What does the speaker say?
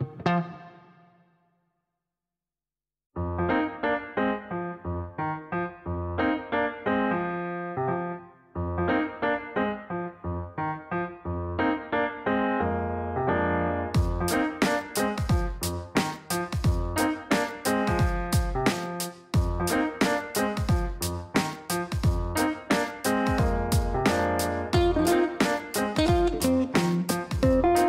(no speech)